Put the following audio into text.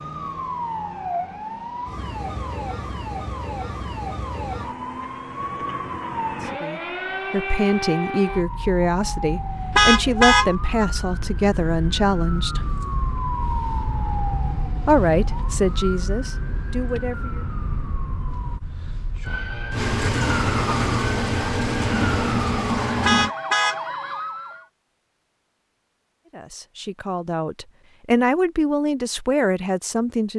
Her panting, eager curiosity, and she let them pass altogether unchallenged. "All right," said Jesus. "Do whatever you..." "Us," she called out, and I would be willing to swear it had something to